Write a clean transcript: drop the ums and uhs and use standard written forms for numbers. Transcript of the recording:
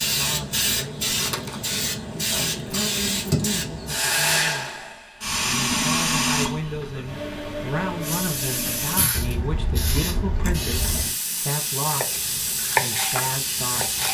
Around one of them a balcony in which the beautiful princess sat lost in sad thought.